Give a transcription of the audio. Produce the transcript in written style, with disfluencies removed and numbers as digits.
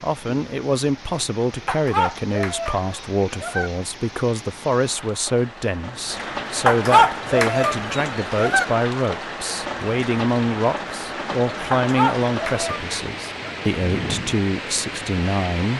Often it was impossible to carry their canoes past waterfalls because the forests were so dense, so that they had to drag the boats by ropes, wading among rocks or climbing along precipices. 1868 to 69,